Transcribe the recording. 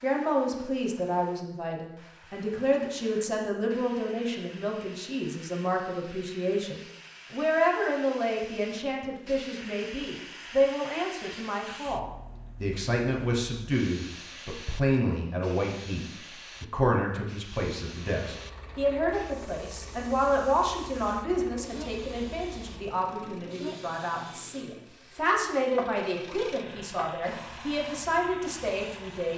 Grandma was pleased that I was invited, and declared that she would send a liberal donation of milk and cheese as a mark of appreciation. "Wherever in the lake the enchanted fishes may be, they will answer to my call." The excitement was subdued, but plainly at a white heat. The coroner took his place at the desk. He had heard of the place, and while at Washington on business had taken advantage of the opportunity to drive out and see it. Fascinated by the equipment he saw there, he had decided to stay a few days